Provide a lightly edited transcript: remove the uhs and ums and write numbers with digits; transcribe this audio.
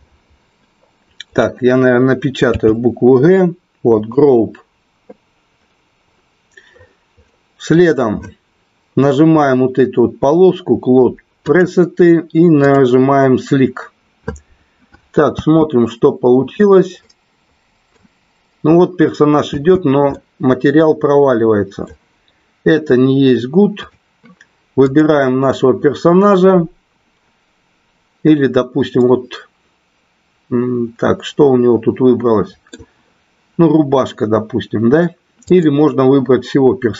Так, я, наверное, напечатаю букву Г. Вот, Group. Следом нажимаем вот эту вот полоску Cloud Presets и нажимаем Slick. Так, смотрим, что получилось. Ну вот персонаж идет, но материал проваливается. Это не есть good. Выбираем нашего персонажа. Или, допустим, вот... Так, что у него тут выбралось? Ну, рубашка, допустим, да? Или можно выбрать всего персонажа.